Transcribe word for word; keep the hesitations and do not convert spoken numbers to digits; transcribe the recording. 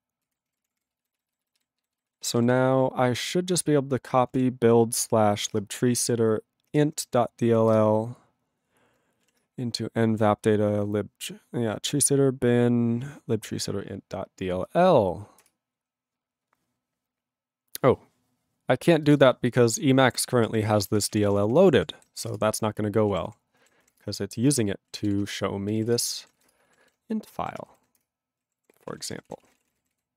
So now I should just be able to copy build slash libtreesitter int.dll into nvap data lib yeah treesitter bin libtreesitter int.dll. Oh, I can't do that because Emacs currently has this D L L loaded, so that's not going to go well because it's using it to show me this int file, for example.